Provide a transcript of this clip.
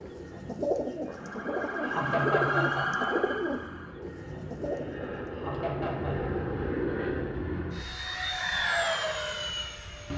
(no speech)